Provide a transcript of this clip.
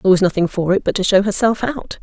There was nothing for it but to show herself out.